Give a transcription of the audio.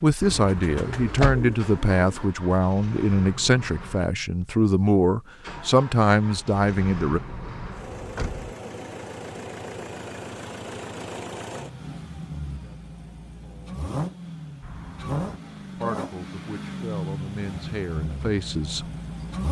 With this idea, he turned into the path which wound in an eccentric fashion through the moor, sometimes diving into particles of which fell on the men's hair and faces.